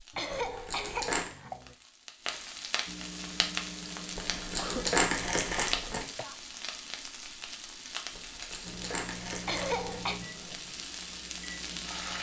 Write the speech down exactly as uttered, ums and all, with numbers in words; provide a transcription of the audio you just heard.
(no speech)